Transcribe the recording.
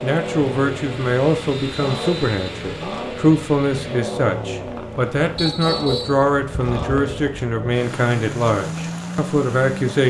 Natural virtues may also become supernatural. Truthfulness is such. But that does not withdraw it from the jurisdiction of mankind at large. Conflict of accusation.